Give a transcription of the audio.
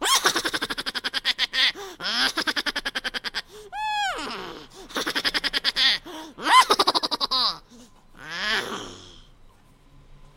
(no speech)